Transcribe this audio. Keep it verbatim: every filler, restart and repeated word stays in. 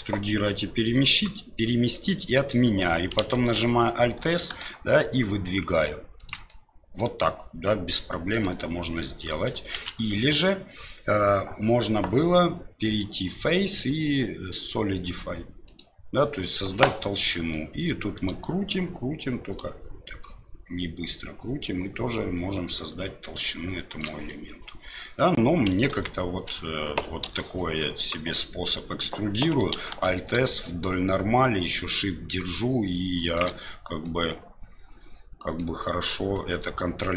экструдировать и переместить, переместить и отменяю. И потом нажимаю Alt-S, да, и выдвигаю. Вот так, да, без проблем это можно сделать. Или же э, можно было перейти в Face и Solidify. Да, то есть создать толщину. И тут мы крутим, крутим, только так, не быстро крутим. И тоже можем создать толщину этому элементу. Да, но мне как-то вот, э, вот такой я себе способ экструдирую. Alt-S вдоль нормали, еще Shift держу. И я как бы... как бы хорошо это контролирую.